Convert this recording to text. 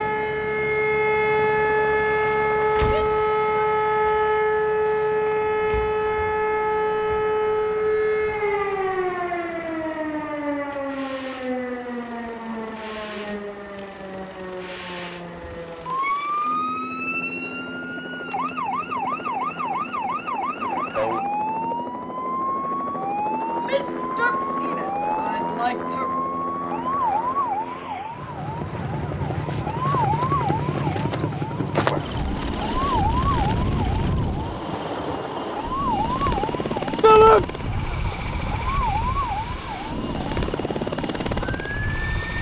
(no speech)